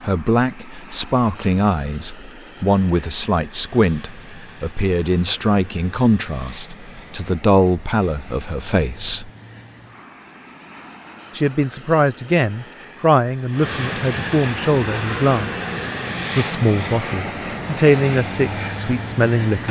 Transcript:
Her black, sparkling eyes, one with a slight squint, appeared in striking contrast to the dull pallor of her face. She had been surprised again, crying and looking at her deformed shoulder in the glass. The small bottle, containing a thick, sweet-smelling liquor.